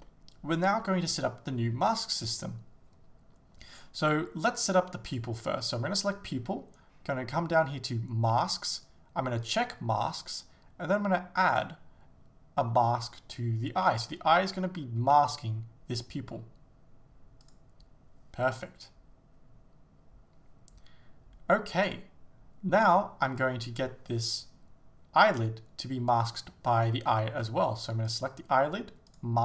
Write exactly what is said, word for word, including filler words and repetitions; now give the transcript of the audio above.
we're now going to set up the new mask system. So let's set up the pupil first. So I'm going to select pupil, going to come down here to masks. I'm going to check masks, and then I'm going to add a mask to the eye. So the eye is going to be masking this pupil. Perfect. Okay, now I'm going to get this eyelid to be masked by the eye as well. So I'm going to select the eyelid,